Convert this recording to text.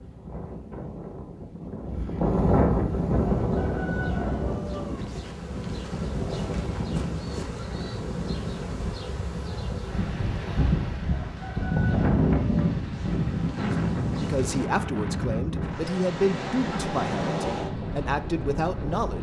Because he afterwards claimed that he had been duped by Hamilton and acted without knowledge